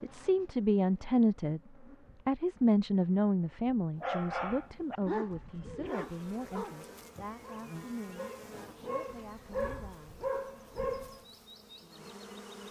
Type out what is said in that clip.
It seemed to be untenanted. At his mention of knowing the family, Joyce looked him over with considerably more interest. That afternoon, shortly after he arrived,